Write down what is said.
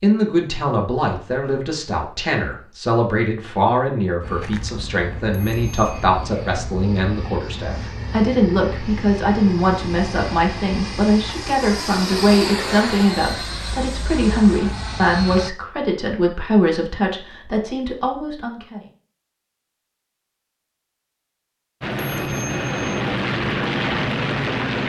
In the good town of Blythe there lived a stout tanner, celebrated far and near for feats of strength and many tough bouts at wrestling and the quarterstaff. I didn't look because I didn't want to mess up my things, but I should gather from the way it's jumping about that it's pretty hungry. Man was credited with powers of touch that seemed almost uncanny.